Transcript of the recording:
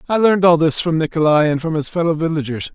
I learned all this from Nikolai and from his fellow villagers.